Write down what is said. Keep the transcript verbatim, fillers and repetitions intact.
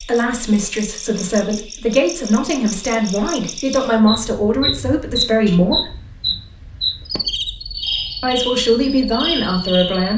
"Alas, mistress," said the servant, "the gates of Nottingham stand wide. Did not my master order it so but this very morn?" "The prize will surely be thine, Arthur O'Bland.